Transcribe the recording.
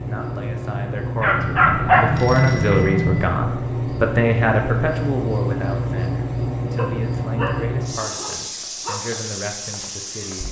Not laying aside their quarrels with them, the foreign auxiliaries were gone, but they had a perpetual war with Alexander, until he had slain the greatest part of them, and driven the rest into the city.